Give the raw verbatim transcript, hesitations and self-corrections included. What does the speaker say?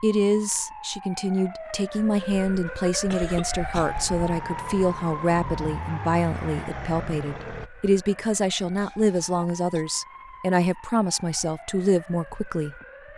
It is, she continued, taking my hand and placing it against her heart so that I could feel how rapidly and violently it palpitated. It is because I shall not live as long as others, and I have promised myself to live more quickly.